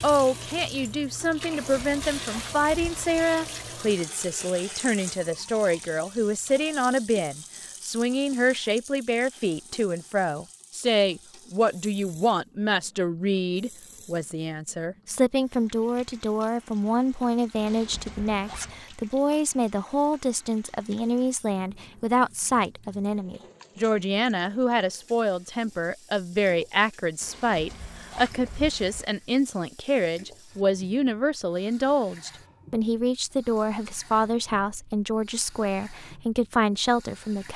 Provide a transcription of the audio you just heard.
Oh, can't you do something to prevent them from fighting, Sarah? Pleaded Cicely, turning to the Story Girl, who was sitting on a bin, swinging her shapely bare feet to and fro. Say, what do you want, Master Reed? Was the answer. Slipping from door to door, from one point of vantage to the next, the boys made the whole distance of the enemy's land without sight of an enemy. Georgiana, who had a spoiled temper, a very acrid spite, a capricious and insolent carriage, was universally indulged. When he reached the door of his father's house in George's Square and could find shelter from the